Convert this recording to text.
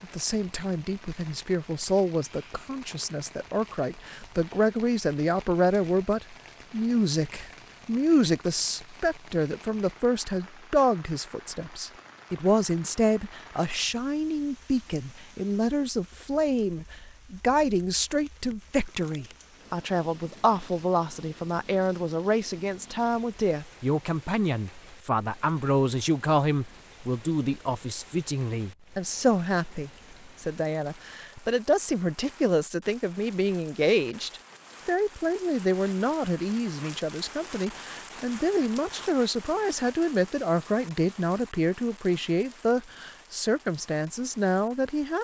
At the same time, deep within his fearful soul was the consciousness that Arkwright, the Greggorys, and the operetta were but music. Music, the spectre that from the first had dogged his footsteps. It was, instead, a shining beacon in letters of flame, guiding straight to victory. I traveled with awful velocity, for my errand was a race against time with death. Your companion, Father Ambrose, as you call him, will do the office fittingly. I'm so happy, said Diana, but it does seem ridiculous to think of me being engaged. Very plainly they were not at ease in each other's company, and Billy, much to her surprise, had to admit that Arkwright did not appear to appreciate the circumstances now that he had